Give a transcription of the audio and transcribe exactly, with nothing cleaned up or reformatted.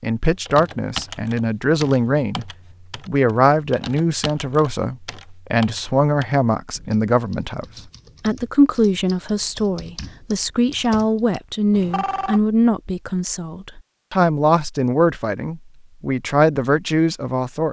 In pitch darkness and in a drizzling rain, we arrived at New Santa Rosa and swung our hammocks in the government house. At the conclusion of her story, the screech owl wept anew and would not be consoled. Time lost in word fighting, we tried the virtues of authority.